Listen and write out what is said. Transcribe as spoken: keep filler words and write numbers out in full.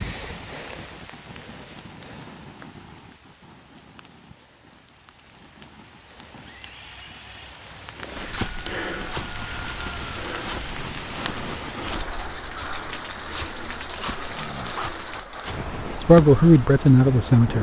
Spargo hurried Breton out of the cemetery.